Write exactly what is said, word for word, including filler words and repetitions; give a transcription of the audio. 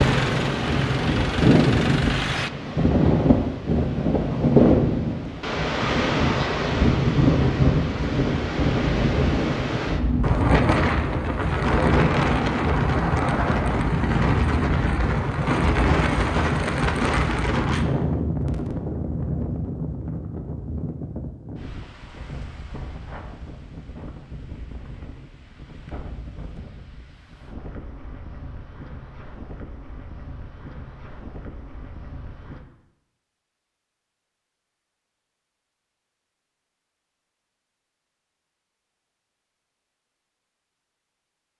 (no speech)